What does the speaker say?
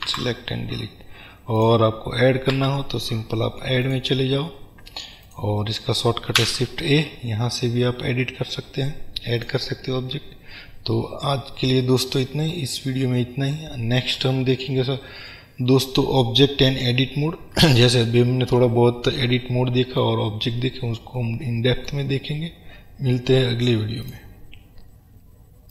Select and delete. और आपको add करना हो तो सिंपल आप ऐड में चले जाओ और इसका शॉर्टकट है शिफ्ट ए। यहाँ से भी आप एडिट कर सकते हैं, ऐड कर सकते हो ऑब्जेक्ट। तो आज के लिए दोस्तों इतना ही, इस वीडियो में इतना ही। नेक्स्ट हम देखेंगे सर दोस्तों ऑब्जेक्ट एंड एडिट मोड। जैसे अभी हमने थोड़ा बहुत एडिट मोड देखा और ऑब्जेक्ट देखे, उसको हम इन डेप्थ में देखेंगे। मिलते हैं अगले वीडियो में।